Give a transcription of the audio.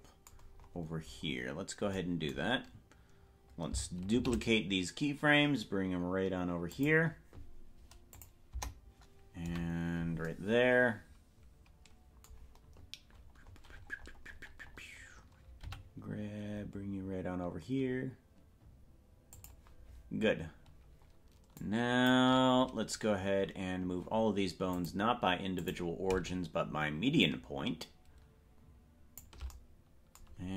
over here. Let's go ahead and do that. Let's duplicate these keyframes, bring them right on over here. And right there. Bring you right on over here. Good. Now, let's go ahead and move all of these bones, not by individual origins, but by median point.